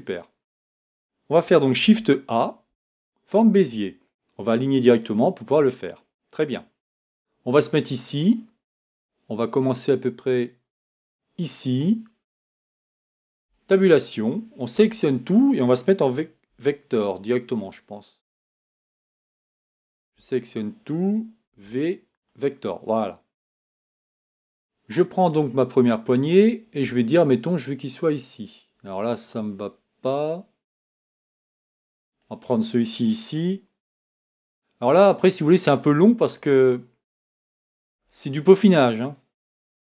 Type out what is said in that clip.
Super. On va faire donc Shift A, forme Bézier. On va aligner directement pour pouvoir le faire. Très bien. On va se mettre ici. On va commencer à peu près ici. Tabulation. On sélectionne tout et on va se mettre en vecteur directement, je pense. Je sélectionne tout. V, vector. Voilà. Je prends donc ma première poignée et je vais dire, mettons, je veux qu'il soit ici. Alors là, ça ne me va pas. On va prendre celui-ci ici. Alors là, après, si vous voulez, c'est un peu long parce que c'est du peaufinage. Hein.